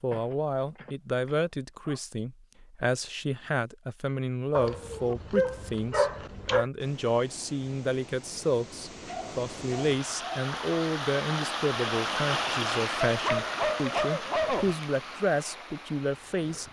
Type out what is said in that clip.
For a while, it diverted Christie, as she had a feminine love for pretty things and enjoyed seeing delicate silks, costly lace, and all the indescribable quantities of fashion. Pucci, whose black dress, peculiar face,